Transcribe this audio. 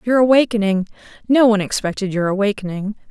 Your awakening. No one expected your awakening.